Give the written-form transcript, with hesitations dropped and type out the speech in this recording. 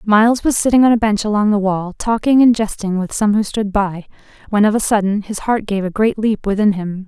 Miles was sitting on a bench along the wall, talking and jesting with some who stood by, when of a sudden his heart gave a great leap within him,